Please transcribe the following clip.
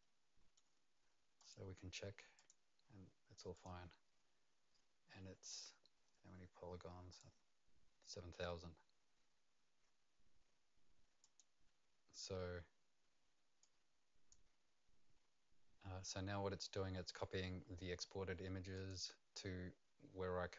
So we can check, and it's all fine. And it's how many polygons? 7,000. So now what it's doing, it's copying the exported images to where I